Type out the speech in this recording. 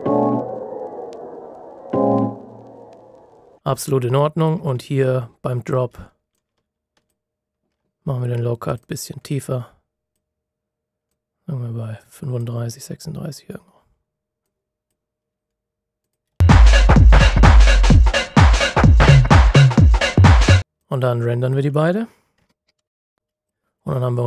Absolut in Ordnung. Und hier beim Drop machen wir den Low-Cut ein bisschen tiefer. Sagen wir bei 35, 36 irgendwo. Und dann rendern wir die beide. Und dann haben wir